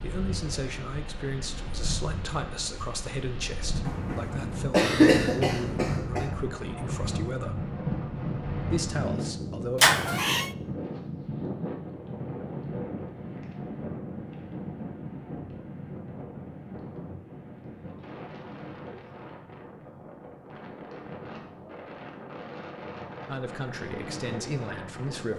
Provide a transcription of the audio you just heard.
The only sensation I experienced was a slight tightness across the head and chest, like that felt running quickly in frosty weather. These towels, although kind of country extends inland from this river.